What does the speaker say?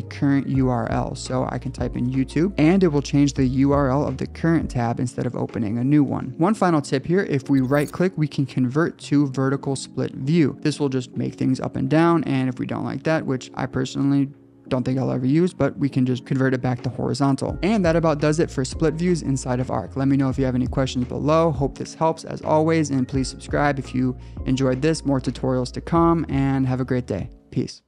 current URL. So I can type in YouTube and it will change the URL of the current tab instead of opening a new one. One final tip here, if we right click, we can convert to vertical split view. This will just make things up and down, and if we don't like that, which I personally don't think I'll ever use, but we can just convert it back to horizontal. And that about does it for split views inside of Arc. Let me know if you have any questions below. Hope this helps as always, and please subscribe if you enjoyed this. More tutorials to come, and have a great day. Peace.